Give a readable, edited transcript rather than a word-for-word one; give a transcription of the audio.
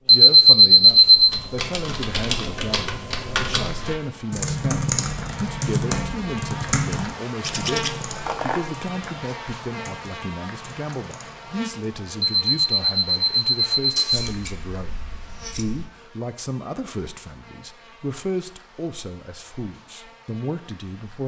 year, funnily enough, they fell into the hands of a dragon, a shyster and a female scout, who together tormented them almost to death, because the Count would not pick them out lucky numbers to gamble by. These letters introduced our humbug into the first families of Rome, who, like some other first families, were first also as fools. Some work to do before